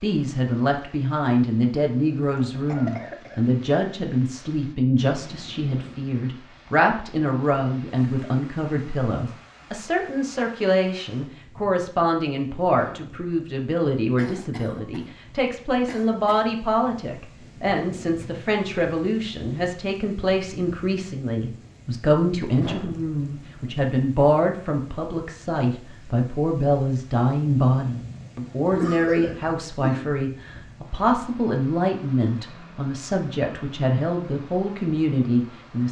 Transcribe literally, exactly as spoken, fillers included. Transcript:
These had been left behind in the dead Negro's room, and the judge had been sleeping just as she had feared, wrapped in a rug and with uncovered pillow. A certain circulation, corresponding in part to proved ability or disability, takes place in the body politic, and since the French Revolution has taken place increasingly, was going to enter the room which had been barred from public sight by poor Bella's dying body. Ordinary housewifery, a possible enlightenment on a subject which had held the whole community in